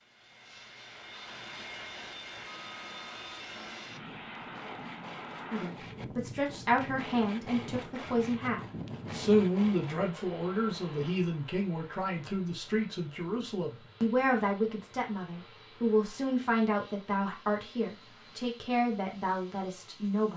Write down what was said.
but stretched out her hand and took the poisoned half. Soon the dreadful orders of the heathen king were crying through the streets of Jerusalem. Beware of thy wicked stepmother, who will soon find out that thou art here. Take care that thou lettest nobody.